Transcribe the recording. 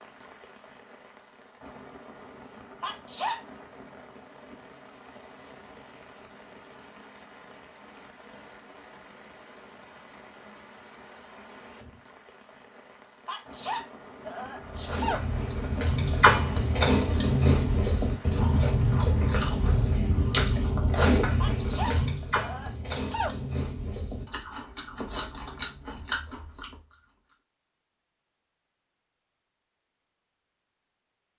Achoo!